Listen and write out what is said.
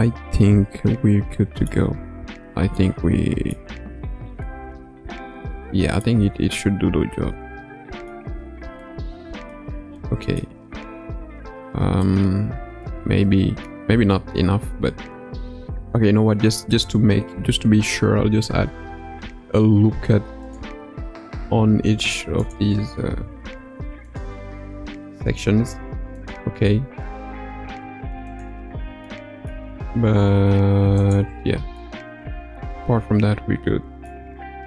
I think we're good to go. I think yeah, I think it should do the job. Okay. Maybe not enough, but okay, you know what, just to be sure, I'll just add a lookup on each of these sections. Okay, but yeah, apart from that we're good.